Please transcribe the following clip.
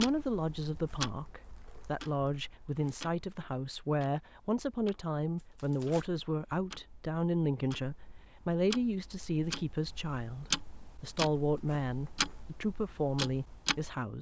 One of the lodges of the Park, that lodge within sight of the house where, once upon a time, when the waters were out down in Lincolnshire, my Lady used to see the keeper's child, the stalwart man, the trooper formerly, is housed.